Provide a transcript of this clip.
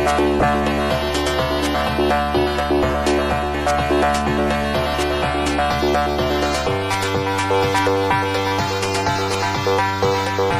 (no speech)